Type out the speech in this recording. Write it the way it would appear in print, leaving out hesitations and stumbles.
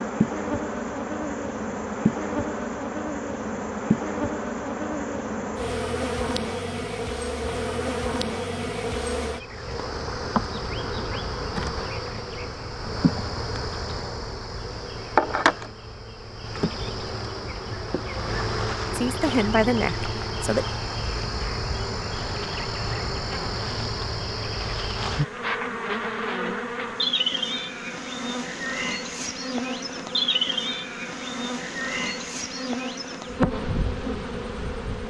Seize the hen by the neck so that